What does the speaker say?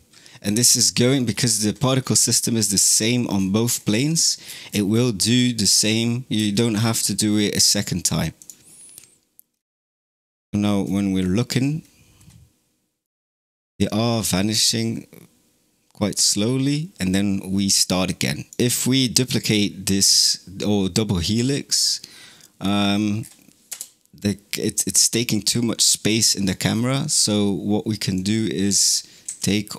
And this is going, because the particle system is the same on both planes, it will do the same. You don't have to do it a second time. Now, when we're looking, they are vanishing quite slowly, and then we start again. If we duplicate this or double helix, it's taking too much space in the camera. So what we can do is take